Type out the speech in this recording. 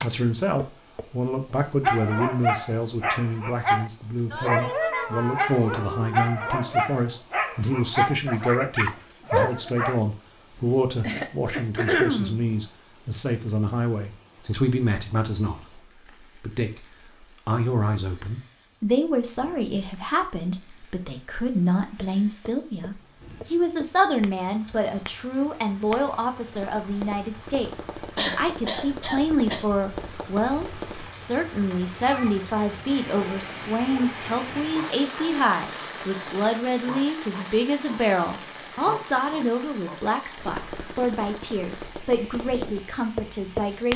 As for himself, one looked backward to where the windmill sails were turning black against the blue of heaven, one looked forward to the high ground of Tunstall Forest, and he was sufficiently directed and held straight on, the water washing to his horse's knees, as safe as on a highway. "Since we've been met, it matters not. But, Dick, are your eyes open?" They were sorry it had happened, but they could not blame Sylvia. He was a Southern man, but a true and loyal officer of the United States. I could see plainly for, well, certainly 75 feet over swaying kelpweed 8 feet high, with blood-red leaves as big as a barrel, all dotted over with black spots, or by tears, but greatly comforted by great